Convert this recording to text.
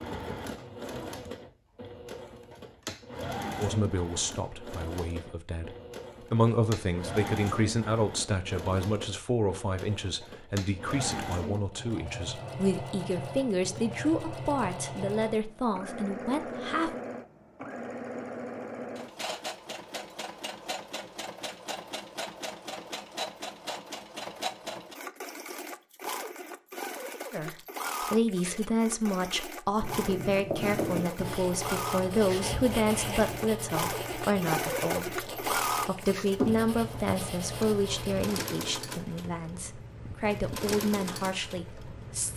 The automobile was stopped by a wave of dead. Among other things, they could increase an adult's stature by as much as 4 or 5 inches and decrease it by 1 or 2 inches. With eager fingers, they drew apart the leather thongs and went half. Ladies who dance much ought to be very careful not to pose before those who dance but little or not at all, of the great number of dances for which they are engaged in Milan's, cried the old man harshly.